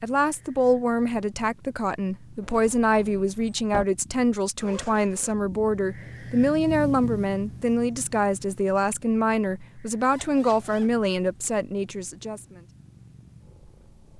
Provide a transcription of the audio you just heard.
At last the bollworm had attacked the cotton, the poison ivy was reaching out its tendrils to entwine the summer border. The millionaire lumberman, thinly disguised as the Alaskan miner, was about to engulf our Millie and upset nature's adjustment.